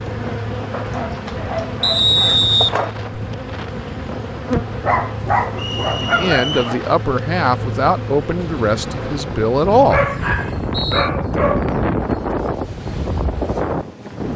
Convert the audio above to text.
End of the upper half without opening the rest of his bill at all.